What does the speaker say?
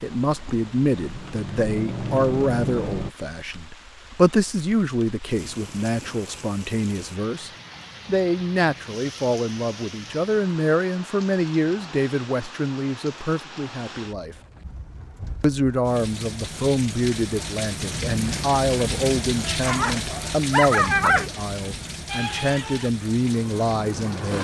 It must be admitted that they are rather old-fashioned. But this is usually the case with natural, spontaneous verse. They naturally fall in love with each other and marry, and for many years David Westren leads a perfectly happy life. Wizard arms of the foam-bearded Atlantic, an isle of old enchantment, a melancholy isle, enchanted and dreaming lies in there.